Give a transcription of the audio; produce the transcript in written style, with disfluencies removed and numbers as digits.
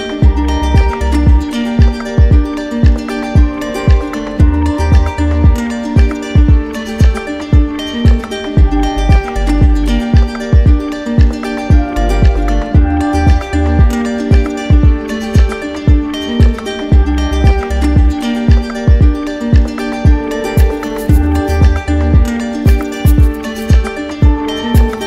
(no speech)